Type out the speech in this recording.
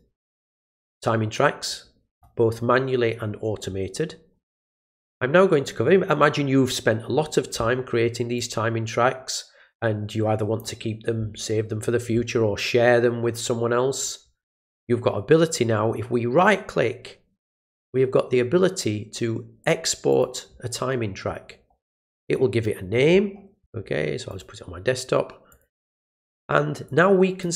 timing tracks, both manually and automated. I'm now going to cover, imagine you've spent a lot of time creating these timing tracks and you either want to keep them, save them for the future, or share them with someone else. You've got ability now, if we right click, we have got the ability to export a timing track. It will give it a name. Okay, so I'll just put it on my desktop. And now we can